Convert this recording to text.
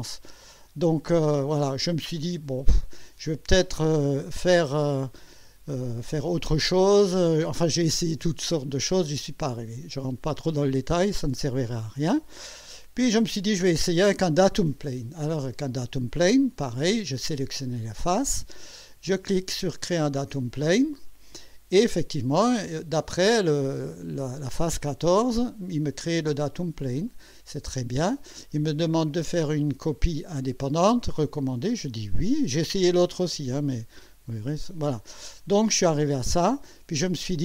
Donc voilà, je me suis dit, bon, je vais peut-être faire autre chose. Enfin, j'ai essayé toutes sortes de choses, j'y suis pas arrivé. Je ne rentre pas trop dans le détail, ça ne servirait à rien. Puis je me suis dit, je vais essayer avec un datum plane. Alors avec un datum plane, pareil, je sélectionne la face, je clique sur créer un datum plane, et effectivement, d'après la phase 14, il me crée le datum plane, c'est très bien. Il me demande de faire une copie indépendante, recommandée, je dis oui. J'ai essayé l'autre aussi, hein, mais vous verrez, voilà. Donc je suis arrivé à ça, puis je me suis dit,